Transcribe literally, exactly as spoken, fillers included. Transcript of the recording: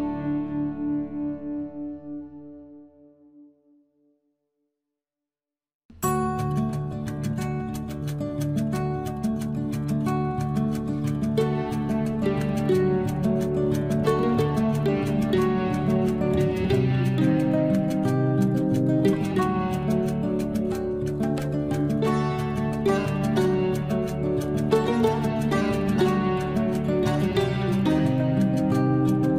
(no speech)